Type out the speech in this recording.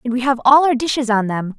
and we have all our dishes on them.